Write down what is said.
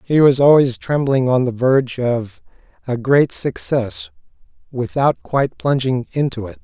He was always trembling on the verge of a great success without quite plunging into it.